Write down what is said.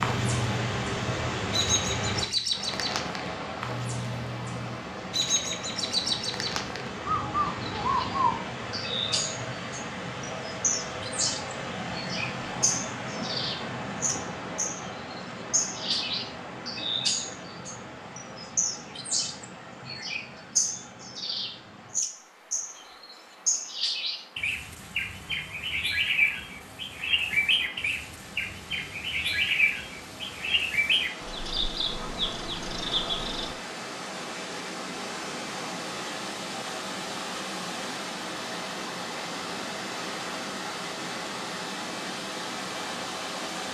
(no speech)